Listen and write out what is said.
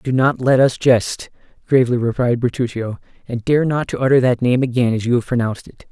"Do not let us jest," gravely replied Bertuccio, "and dare not to utter that name again as you have pronounced it.